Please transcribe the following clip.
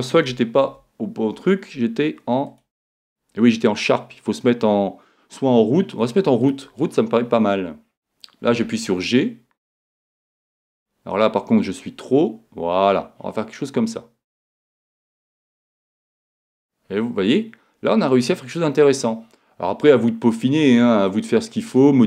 Soit que j'étais pas au bon truc, j'étais en... Et oui, j'étais en Sharp. Il faut se mettre en... Soit en route. On va se mettre en route. Route, ça me paraît pas mal. Là, j'appuie sur G. Alors là, par contre, je suis trop. Voilà. On va faire quelque chose comme ça. Et vous voyez, là, on a réussi à faire quelque chose d'intéressant. Alors après, à vous de peaufiner, hein, à vous de faire ce qu'il faut,